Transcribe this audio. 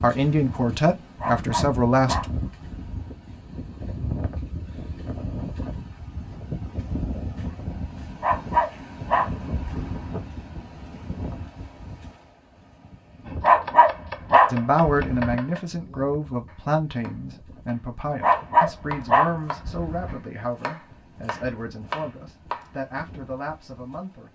Our Indian quartet, after several last embowered in a magnificent grove of plantains and papaya. This breeds worms so rapidly, however, as Edwards informed us, that after the lapse of a month or